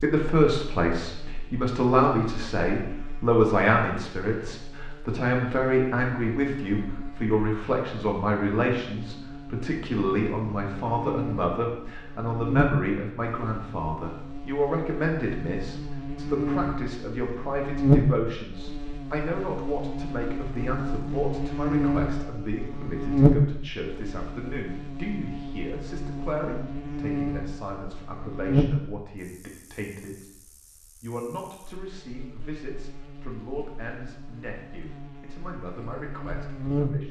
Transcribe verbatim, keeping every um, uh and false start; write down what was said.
In the first place, you must allow me to say, low as I am in spirits, that I am very angry with you for your reflections on my relations, particularly on my father and mother, and on the memory of my grandfather. You are recommended, miss, to the practice of your private devotions. I know not what to make of the answer brought to my request of being permitted to go to church this afternoon. Do you hear, Sister Clary? Taking their silence for approbation of what he had dictated. You are not to receive visits from Lord N's nephew. It's my mother my request.